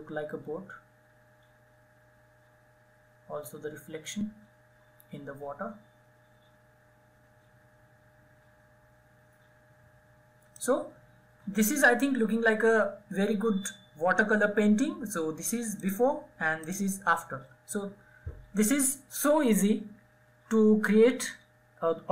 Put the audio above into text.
like a boat. Also the reflection in the water. So this is, I think, looking like a very good watercolor painting. So this is before and this is after. So this is so easy to create